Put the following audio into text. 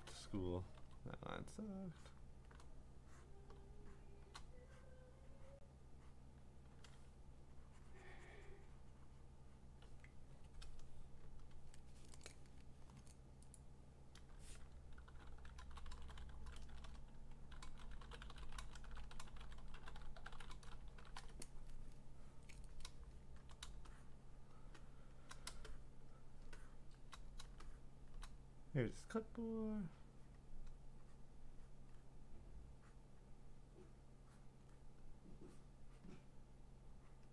school. That line sucked. Here's clipboard.